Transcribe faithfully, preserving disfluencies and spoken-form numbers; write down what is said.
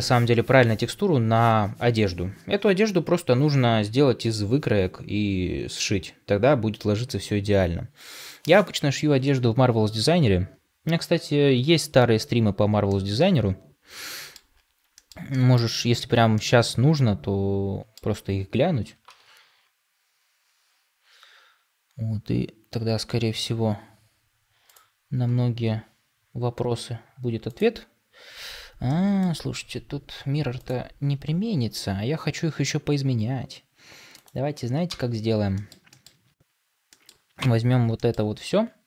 на самом деле правильную текстуру на одежду. Эту одежду просто нужно сделать из выкроек и сшить. Тогда будет ложиться все идеально. Я обычно шью одежду в Marvelous Designer. У меня, кстати, есть старые стримы по Marvelous Designer. Можешь, если прям сейчас нужно, то просто их глянуть. Вот, и тогда, скорее всего, на многие вопросы будет ответ. А, слушайте, тут mirror-то не применится, а я хочу их еще поизменять. Давайте, знаете, как сделаем? Возьмем вот это вот все